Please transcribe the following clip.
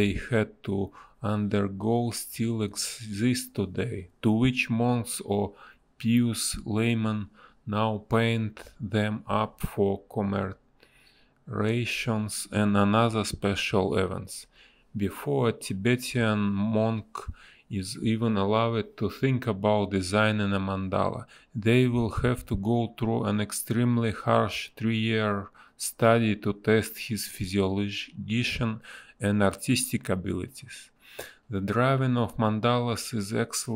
they had to undergo still exist today, to which monks or pious laymen now paint them up for commemorations and another special events. Before a Tibetan monk is even allowed to think about designing a mandala, they will have to go through an extremely harsh 3-year study to test his physiological and artistic abilities. The drawing of mandalas is excellent